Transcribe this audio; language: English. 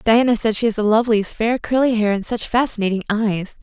Diana said she has the loveliest fair curly hair and such fascinating eyes.